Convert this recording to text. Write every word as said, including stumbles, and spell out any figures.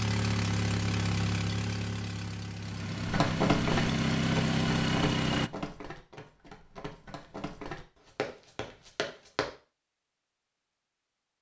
(no speech)